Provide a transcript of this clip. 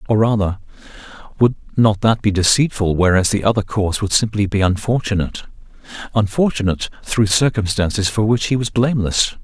Or rather, would not that be deceitful, whereas the other course would simply be unfortunate? Unfortunate through circumstances for which he was blameless.